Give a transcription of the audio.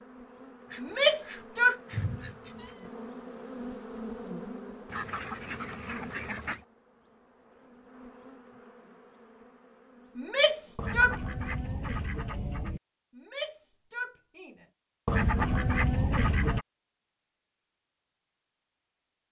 Mr. Peanut.